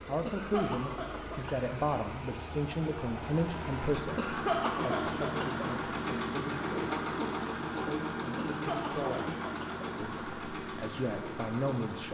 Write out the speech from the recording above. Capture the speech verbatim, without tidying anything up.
Our conclusion is that at bottom, the distinction between image and person, as expected to be illustrated in image equality, is, as yet, by no means sharp.